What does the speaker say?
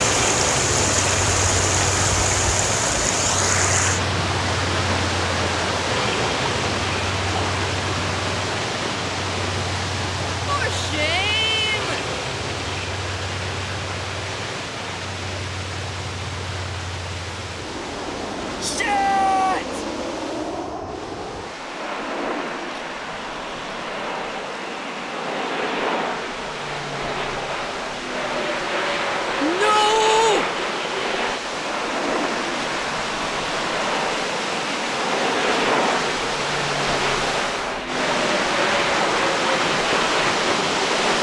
(no speech)